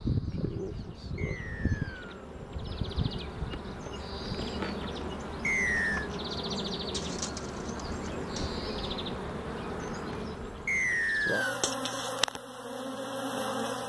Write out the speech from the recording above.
(no speech)